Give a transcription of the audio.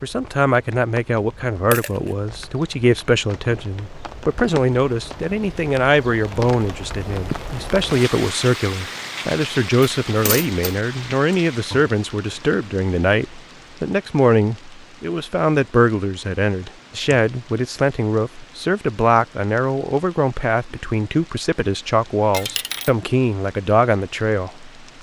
For some time I could not make out what kind of article it was, to which he gave special attention, but presently noticed that anything in ivory or bone interested him, especially if it was circular. Neither Sir Joseph nor Lady Maynard, nor any of the servants were disturbed during the night, but next morning it was found that burglars had entered. The shed, with its slanting roof, served to block a narrow, overgrown path between two precipitous chalk walls, some keen like a dog on the trail.